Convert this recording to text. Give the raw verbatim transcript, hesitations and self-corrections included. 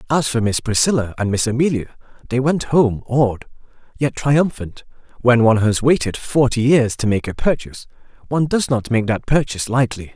As for Miss Priscilla and Miss Amelia, they went home awed, yet triumphant. When one has waited forty years to make a purchase, one does not make that purchase lightly.